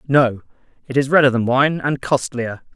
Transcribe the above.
No, it is redder than wine and costlier.